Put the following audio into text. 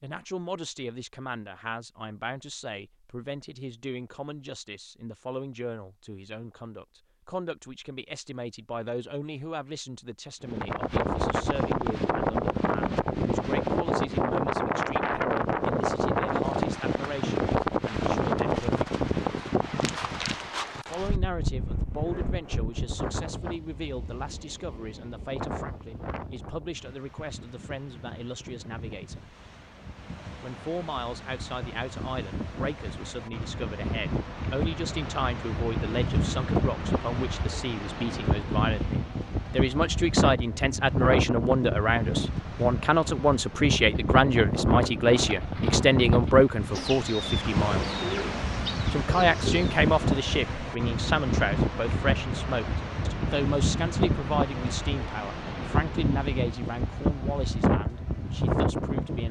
The natural modesty of this commander has, I am bound to say, prevented his doing common justice in the following journal to his own conduct which can be estimated by those only who have listened to the testimony of the officers serving with and under the command, whose great qualities in moments of extreme peril elicited their heartiest admiration and ensured their perfect confidence. The following narrative of the bold adventure which has successfully revealed the last discoveries and the fate of Franklin is published at the request of the friends of that illustrious navigator. When 4 miles outside the outer island, breakers were suddenly discovered ahead, only just in time to avoid the ledge of sunken rocks upon which the sea was beating most violently. There is much to excite intense admiration and wonder around us. One cannot at once appreciate the grandeur of this mighty glacier, extending unbroken for 40 or 50 miles. Some kayaks soon came off to the ship, bringing salmon trout, both fresh and smoked. Though most scantily provided with steam power, Franklin navigated round Cornwallis's Land, which he thus proved to be an